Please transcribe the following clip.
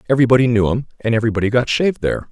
Everybody knew him, and everybody got shaved there.